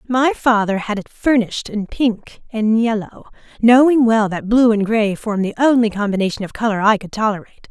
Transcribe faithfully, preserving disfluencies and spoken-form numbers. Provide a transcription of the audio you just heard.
My father had it furnished in pink and yellow, knowing well that blue and gray formed the only combination of color I could tolerate.